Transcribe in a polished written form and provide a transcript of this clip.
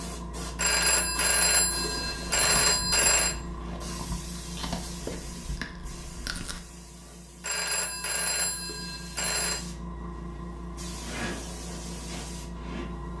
(no speech)